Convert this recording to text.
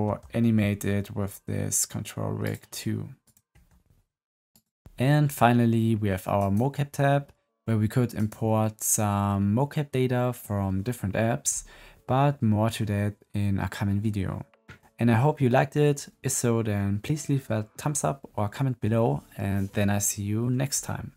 animate it with this control rig too. And finally, we have our mocap tab, where we could import some mocap data from different apps, but more to that in a coming video. And I hope you liked it. If so, then please leave a thumbs up or comment below, and then I see you next time.